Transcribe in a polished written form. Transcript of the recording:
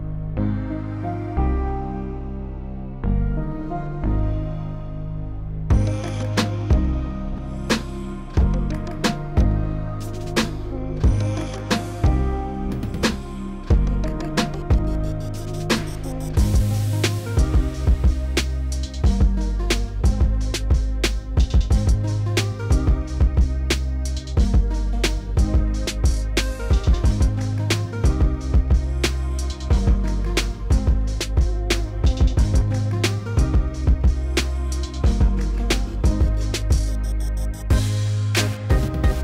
(no speech)